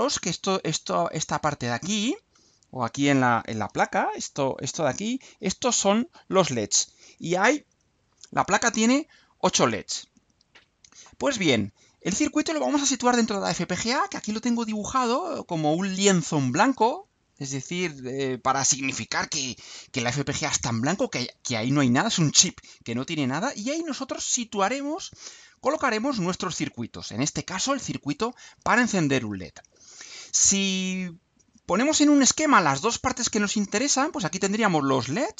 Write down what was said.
que esta parte de aquí, o aquí en la placa, esto de aquí, estos son los LEDs. Y la placa tiene 8 LEDs. Pues bien, el circuito lo vamos a situar dentro de la FPGA, que aquí lo tengo dibujado como un lienzo en blanco, es decir, para significar que la FPGA está en blanco, que ahí no hay nada, es un chip que no tiene nada, y ahí nosotros colocaremos nuestros circuitos, en este caso el circuito para encender un LED. Si ponemos en un esquema las dos partes que nos interesan, pues aquí tendríamos los LEDs,